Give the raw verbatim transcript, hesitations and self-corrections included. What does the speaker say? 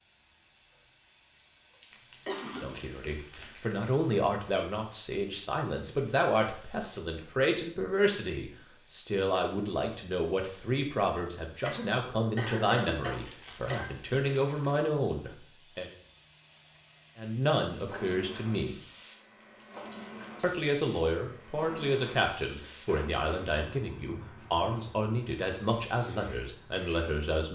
Don Quixote, for not only art thou not sage Silence, but thou art pestilent Prate and Perversity. Still I would like to know what three proverbs have just now come into thy memory, for I have been turning over mine own, and, and none occurs to me. Partly as a lawyer, partly as a captain, for in the island I am giving you, arms are needed as much as letters, and letters as